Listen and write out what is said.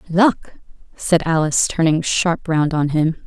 "Luck?" said Alice, turning sharp round on him.